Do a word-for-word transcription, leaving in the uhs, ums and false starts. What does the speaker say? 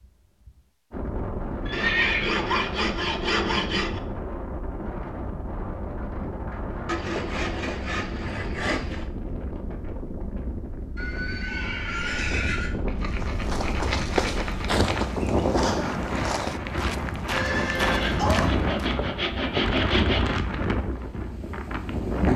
(no speech)